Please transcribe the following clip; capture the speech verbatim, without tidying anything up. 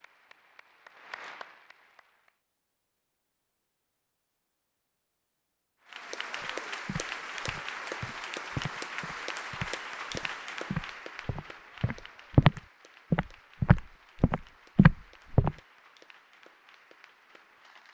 (no speech)